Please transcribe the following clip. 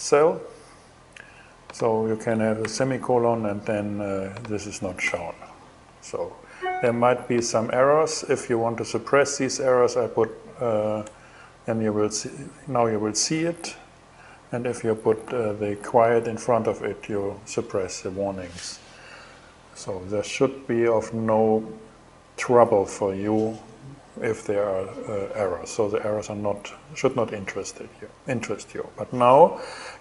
cell. So you can have a semicolon and then this is not shown. So there might be some errors. If you want to suppress these errors, I put, and you will see, now you will see it. And if you put the quiet in front of it, you suppress the warnings. So there should be of no trouble for you if there are errors. So the errors are should not interest you. But now